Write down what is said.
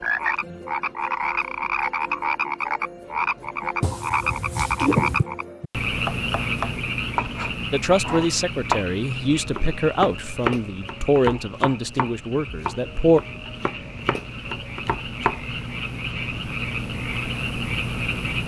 The trustworthy secretary used to pick her out from the torrent of undistinguished workers that pour...